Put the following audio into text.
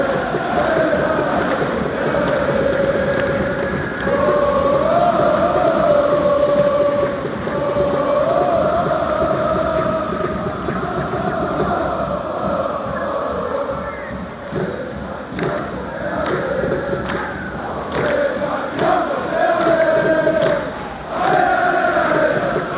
(no speech)